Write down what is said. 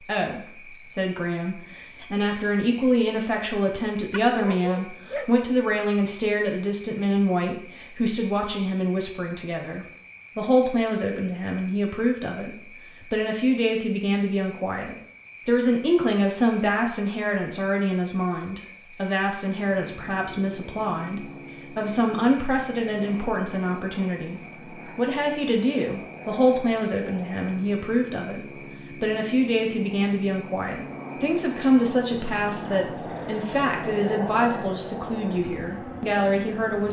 "Oh," said Graham, and after an equally ineffectual attempt at the other man, went to the railing and stared at the distant men in white, who stood watching him and whispering together. The whole plan was open to him, and he approved of it. But in a few days he began to be unquiet. There was an inkling of some vast inheritance already in his mind, a vast inheritance perhaps misapplied, of some unprecedented importance and opportunity. What had he to do? The whole plan was open to him, and he approved of it. But in a few days he began to be unquiet. Things have come to such a pass that, in fact, it is advisable to seclude you here. Gallery, he heard a whisper